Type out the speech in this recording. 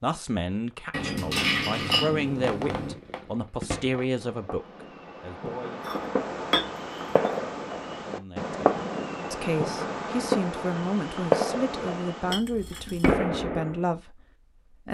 Thus men catch knowledge by throwing their wit on the posteriors of a book, as boys on their tongue. In this case, he seemed for a moment to have slid over the boundary between friendship and love,